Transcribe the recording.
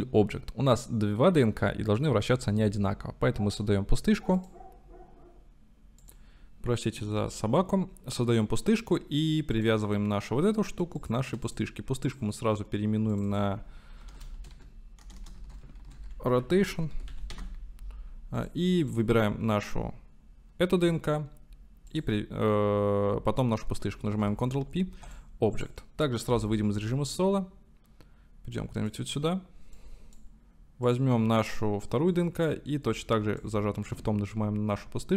Object. У нас два ДНК и должны вращаться они одинаково. Поэтому мы создаем пустышку. Простите за собаку. Создаем пустышку и привязываем нашу вот эту штуку к нашей пустышке. Пустышку мы сразу переименуем на rotation. И выбираем нашу эту ДНК. И потом нашу пустышку. Нажимаем Ctrl-P. Object. Также сразу выйдем из режима соло. Пойдем куда-нибудь вот сюда. Возьмем нашу вторую ДНК и точно так же зажатым шифтом нажимаем на нашу пустышку.